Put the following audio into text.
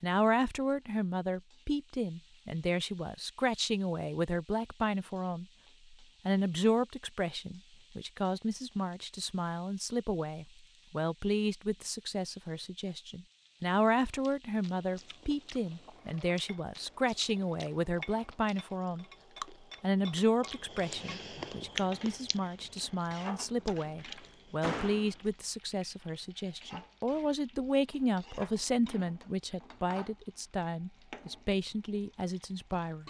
An hour afterward, her mother peeped in, and there she was, scratching away with her black pinafore on, and an absorbed expression which caused Mrs. March to smile and slip away, well pleased with the success of her suggestion. An hour afterward, her mother peeped in, and there she was, scratching away with her black pinafore on, and an absorbed expression which caused Mrs. March to smile and slip away, well pleased with the success of her suggestion. Or was it the waking up of a sentiment which had bided its time as patiently as its inspirer?